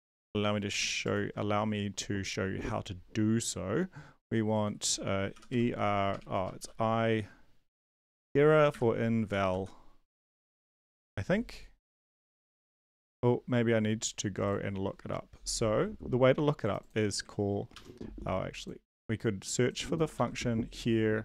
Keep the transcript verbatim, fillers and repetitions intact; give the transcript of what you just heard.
allow me to show allow me to show you how to do so. We want uh, er oh it's I error for inval, I think. Oh, maybe I need to go and look it up. So the way to look it up is call, oh actually, we could search for the function here